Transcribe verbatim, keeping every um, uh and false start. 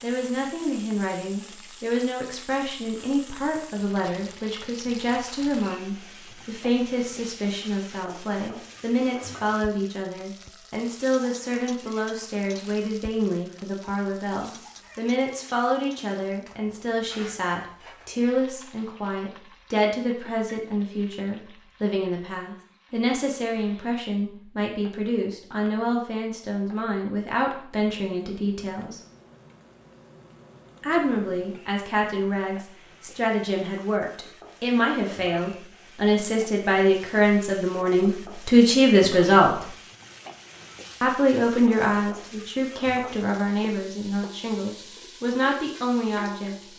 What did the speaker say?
There was nothing in the handwriting, there was no expression in any part of the letter which could suggest to her mind the faintest suspicion of foul play. The minutes followed each other, and still the servant below stairs waited vainly for the parlour bell. The minutes followed each other, and still she sat, tearless and quiet, dead to the present and the future, living in the past. The necessary impression might be produced on Noel Vanstone's mind without venturing into details. Admirably as Captain Wragge's stratagem had worked, it might have failed, unassisted by the occurrence of the morning, to achieve this result. Happily opened your eyes to the true character of our neighbours in North Shingles was not the only object